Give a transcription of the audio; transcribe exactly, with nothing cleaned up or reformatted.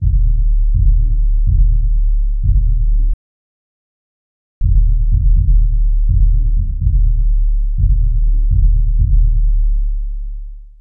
(no speech)